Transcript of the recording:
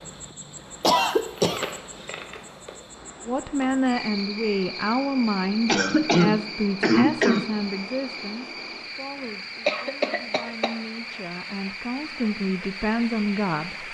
What manner and way our mind, as to its essence and existence, follows its own divine nature and constantly depends on God,